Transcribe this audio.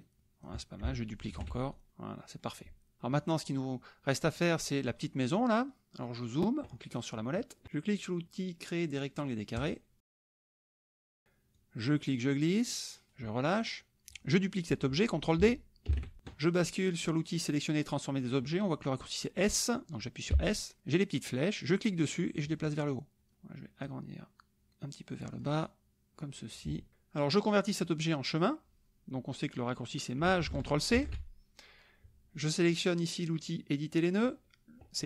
Voilà, c'est pas mal, je duplique encore. Voilà, c'est parfait. Alors maintenant, ce qui nous reste à faire, c'est la petite maison, là. Alors je zoome en cliquant sur la molette. Je clique sur l'outil créer des rectangles et des carrés. Je clique, je glisse, je relâche. Je duplique cet objet, CTRL D. Je bascule sur l'outil sélectionner et transformer des objets. On voit que le raccourci c'est S. Donc j'appuie sur S. J'ai les petites flèches. Je clique dessus et je déplace vers le haut. Voilà, je vais agrandir un petit peu vers le bas, comme ceci. Alors je convertis cet objet en chemin. Donc on sait que le raccourci c'est Maj, CTRL C. Je sélectionne ici l'outil éditer les nœuds.